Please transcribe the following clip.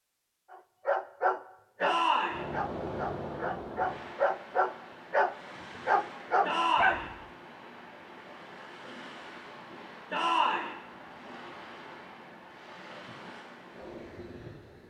(no speech)